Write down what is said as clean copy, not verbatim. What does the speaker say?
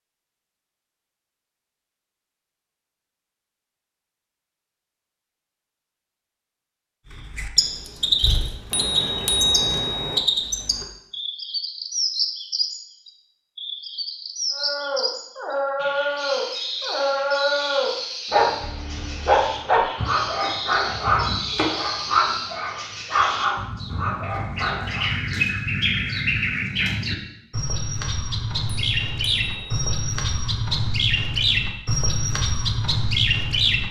(no speech)